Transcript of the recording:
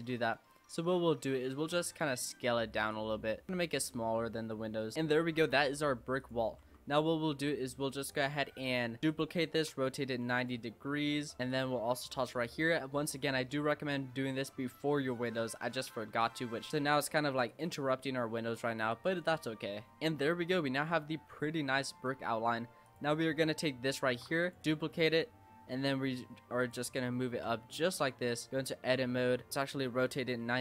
to do that. So what we'll do is we'll just kind of scale it down a little bit. I'm gonna make it smaller than the windows. And there we go. That is our brick wall. Now what we'll do is we'll just go ahead and duplicate this, rotate it 90 degrees, and then we'll also toss right here. Once again, I do recommend doing this before your windows. I just forgot to, so now it's kind of like interrupting our windows right now, but that's okay. And there we go. We now have the pretty nice brick outline. Now we are going to take this right here, duplicate it, and then we are just going to move it up just like this. Go into edit mode. It's actually rotated 90